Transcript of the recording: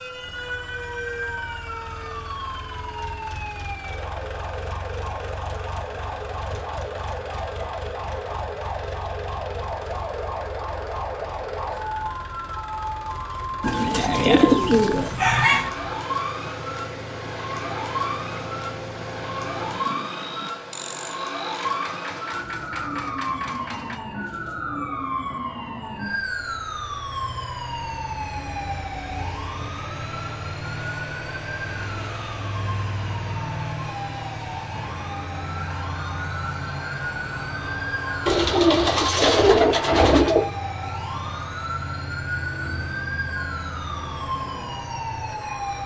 Yeah.